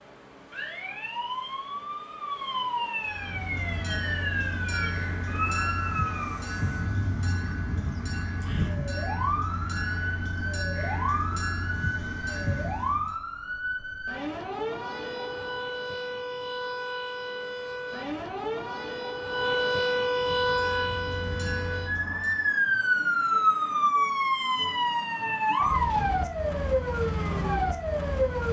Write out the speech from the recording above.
(no speech)